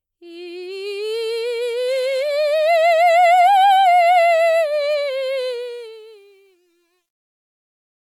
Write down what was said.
(no speech)